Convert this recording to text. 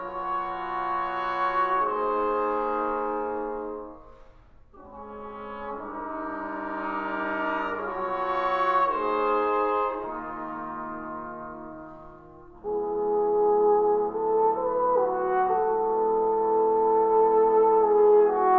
(no speech)